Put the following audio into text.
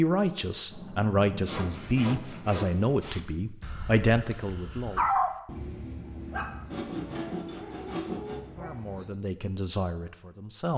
righteous, and righteousness be, as I know it to be, identical with love, far more than they can desire it for themselves.